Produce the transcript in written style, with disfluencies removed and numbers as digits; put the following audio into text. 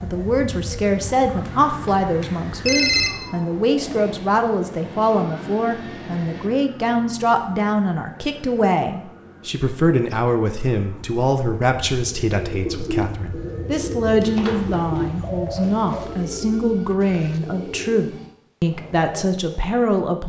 The words were scarce said when off fly those monks' hoods, and the waist robes rattle as they fall on the floor, and the grey gowns drop down and are kicked away. She preferred an hour with him to all her rapturous tete-a-tetes with Catherine. This legend of thine holds not a single grain of truth. That such a peril